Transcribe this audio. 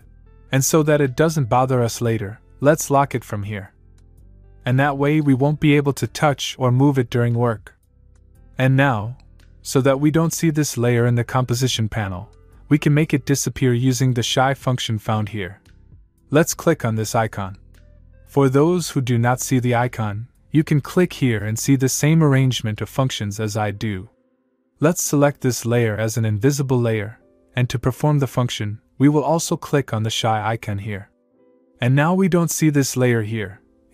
And so that it doesn't bother us later, let's lock it from here. And that way we won't be able to touch or move it during work. And now, so that we don't see this layer in the composition panel, we can make it disappear using the Shy function found here. Let's click on this icon. For those who do not see the icon, you can click here and see the same arrangement of functions as I do. Let's select this layer as an invisible layer, and to perform the function, we will also click on the Shy icon here. And now we don't see this layer here.